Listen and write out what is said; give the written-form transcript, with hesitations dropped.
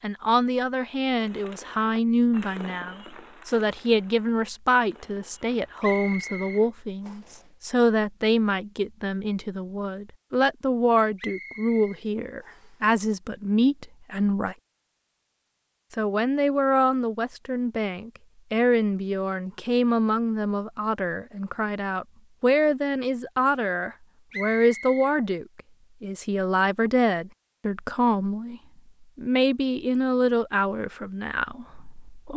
and on the other hand it was high noon by now, so that he had given respite to the stay-at-homes of the Wolfings, so that they might get them into the wood. Let the War Duke rule here, as is but meet and right. So when they were on the western bank, Arinbjorn came among them of Otter and cried out, "Where then is Otter? Where is the War Duke? Is he alive or dead?" Answered calmly, "Maybe in a little hour from now."